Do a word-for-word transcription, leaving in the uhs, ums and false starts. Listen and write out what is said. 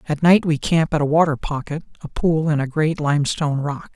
At night we camp at a water pocket, a pool, and a great limestone rock.